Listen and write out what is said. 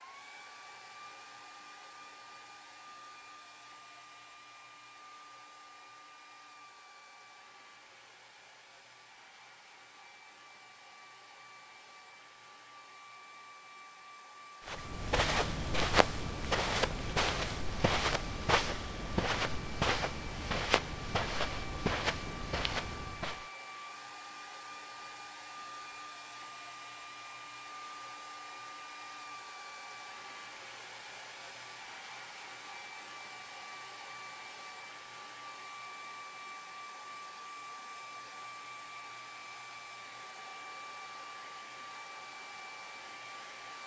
(no speech)